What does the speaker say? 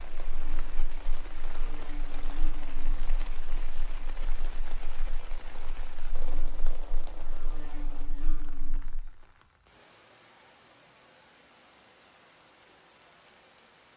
(no speech)